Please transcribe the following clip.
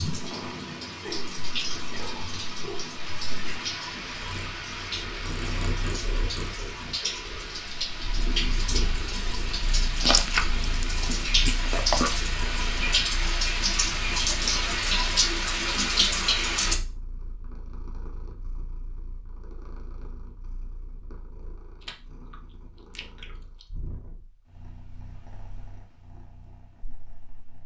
(no speech)